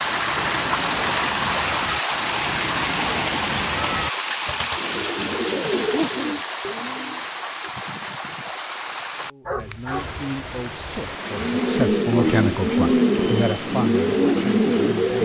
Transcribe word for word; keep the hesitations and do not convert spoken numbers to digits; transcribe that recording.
At nineteen oh six, a successful mechanical plant. We had a fire, essentially